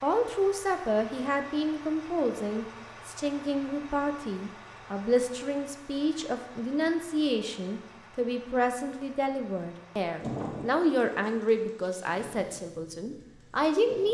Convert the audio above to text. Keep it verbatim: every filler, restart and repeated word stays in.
All through supper he had been composing, stinking repartee, a blistering speech of denunciation to be presently delivered. Here, now you're angry because I said simpleton. I didn't mean